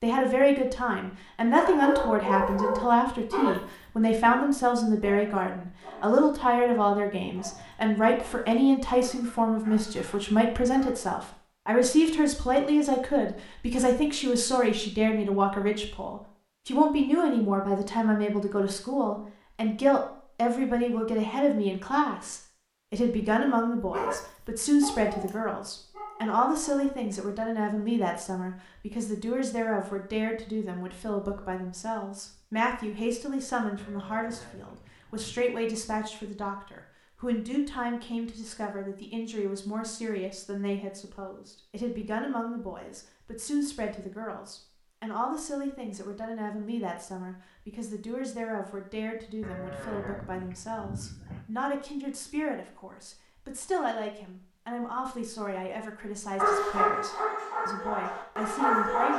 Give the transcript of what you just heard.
They had a very good time, and nothing untoward happened until after tea, when they found themselves in the berry garden, a little tired of all their games, and ripe for any enticing form of mischief which might present itself. I received her as politely as I could, because I think she was sorry she dared me to walk a ridgepole. She won't be new any more by the time I'm able to go to school, and everybody will get ahead of me in class. It had begun among the boys, but soon spread to the girls. And all the silly things that were done in Avonlea that summer, because the doers thereof were dared to do them, would fill a book by themselves. Matthew, hastily summoned from the harvest field, was straightway dispatched for the doctor, who in due time came to discover that the injury was more serious than they had supposed. It had begun among the boys, but soon spread to the girls. And all the silly things that were done in Avonlea that summer, because the doers thereof were dared to do them, would fill a book by themselves. Not a kindred spirit, of course, but still I like him. And I'm awfully sorry I ever criticized his prayers. As a boy, I see him with